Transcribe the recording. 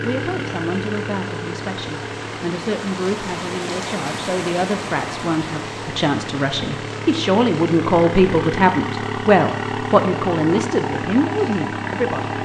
We appoint someone to look after the inspection, and a certain group have him in their charge so the other frats won't have a chance to rush him. He surely wouldn't call people that haven't, well, what you'd call enlisted with him, would he? Everybody.